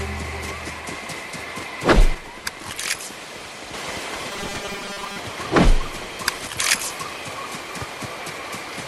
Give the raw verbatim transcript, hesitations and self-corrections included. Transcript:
(no speech)